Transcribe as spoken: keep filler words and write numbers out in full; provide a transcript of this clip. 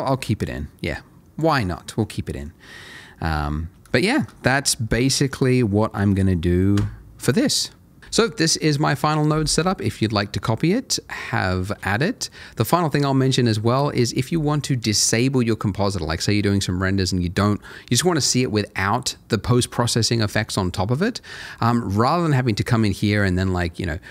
I'll keep it in. Yeah. Why not? We'll keep it in. Um, but yeah, that's basically what I'm going to do for this. So this is my final node setup. If you'd like to copy it, have at it. The final thing I'll mention as well is if you want to disable your compositor, like say you're doing some renders and you don't, you just want to see it without the post-processing effects on top of it, um, rather than having to come in here and then like, you know,